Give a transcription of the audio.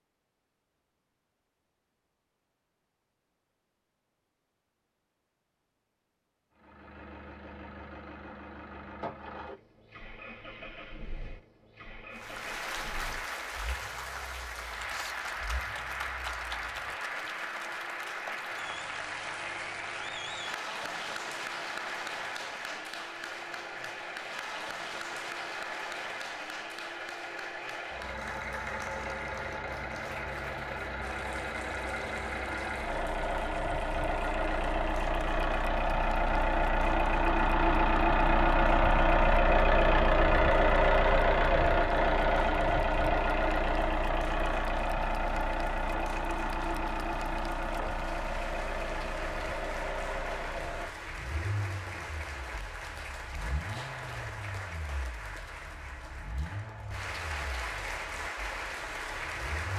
(no speech)